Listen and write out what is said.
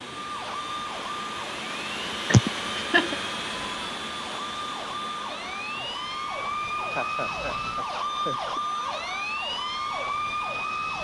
(no speech)